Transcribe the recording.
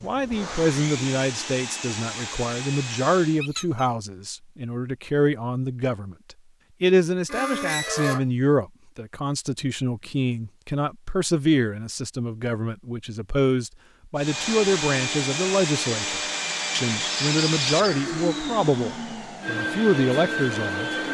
Why the President of the United States does not require the majority of the two houses in order to carry on the government. It is an established axiom in Europe that a constitutional king cannot persevere in a system of government which is opposed by the two other branches of the legislature, and rendered a majority more probable. The fewer the electors are,